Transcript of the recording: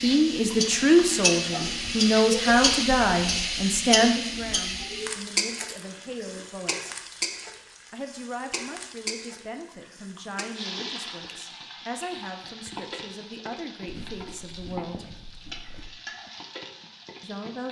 He is the true soldier who knows how to die and stand his ground in the midst of a hail of bullets. I have derived much religious benefit from Jain religious works, as I have from scriptures of the other great faiths of the world. Jean Valjean.